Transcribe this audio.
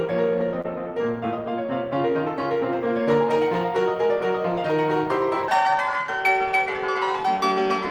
(no speech)